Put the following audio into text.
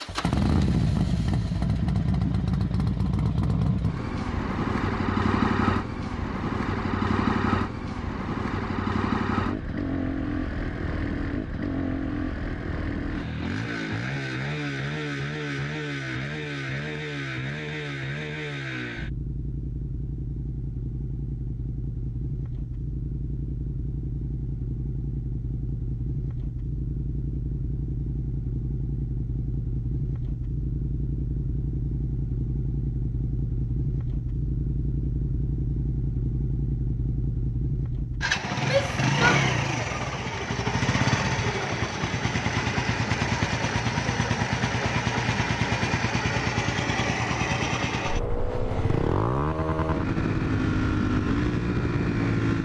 (no speech)